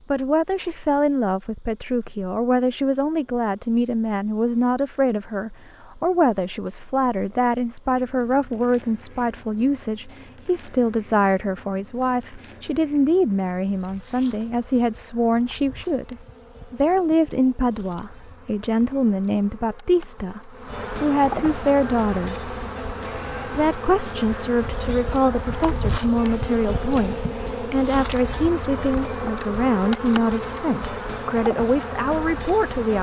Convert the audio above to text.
But whether she fell in love with Petruchio, or whether she was only glad to meet a man who was not afraid of her, or whether she was flattered that, in spite of her rough words and spiteful usage, he still desired her for his wife, she did indeed marry him on Sunday, as he had sworn she should. There lived in Padua a gentleman named Baptista, who had 2 fair daughters. That question served to recall the Professor to more material points, and after a keen sweeping look around, he nodded assent. "Credit awaits our report to the